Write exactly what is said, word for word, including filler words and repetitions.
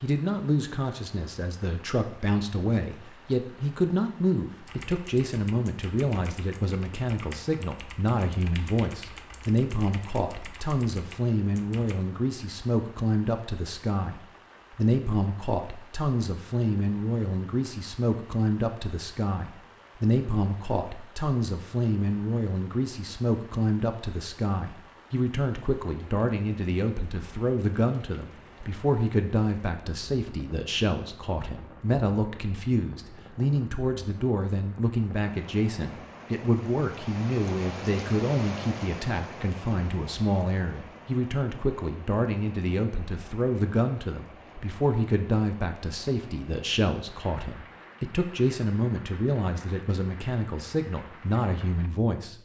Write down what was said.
He did not lose consciousness as the truck bounced away, yet he could not move. It took Jason a moment to realize that it was a mechanical signal, not a human voice. The napalm caught. Tongues of flame and royal and greasy smoke climbed up to the sky. The napalm caught. Tongues of flame and royal and greasy smoke climbed up to the sky. The napalm caught. Tongues of flame and royal and greasy smoke climbed up to the sky. He returned quickly, darting into the open to throw the gun to them. Before he could dive back to safety, the shells caught him. Meta looked confused, leaning towards the door, then looking back at Jason. It would work, he knew, if they could only keep the attack confined to a small area. He returned quickly, darting into the open to throw the gun to them. Before he could dive back to safety, the shells caught him. It took Jason a moment to realize that it was a mechanical signal, not a human voice.